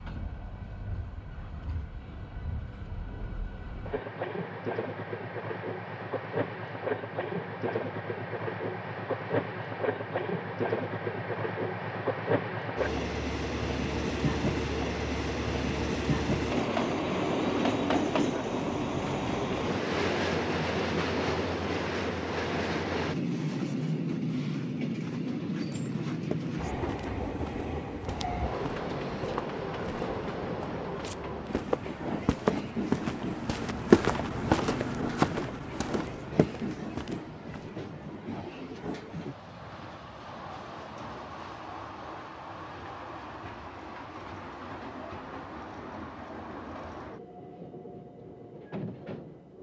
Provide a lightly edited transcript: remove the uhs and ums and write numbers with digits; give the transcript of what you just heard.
(no speech)